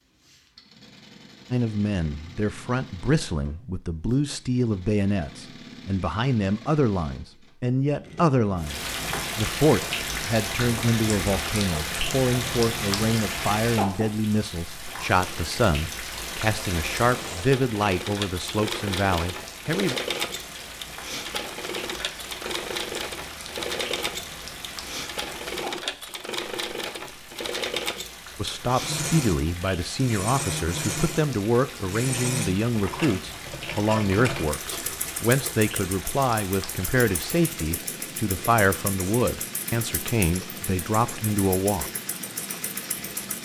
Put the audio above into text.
Of men, their front bristling with the blue steel of bayonets, and behind them other lines, and yet other lines. The fort had turned into a volcano, pouring forth a rain of fire and deadly missiles. Shot the sun, casting a sharp, vivid light over the slopes and valley. Was stopped speedily by the senior officers who put them to work arranging the young recruits along the earthworks, whence they could reply with comparative safety to the fire from the wood. Answer came, they dropped into a walk.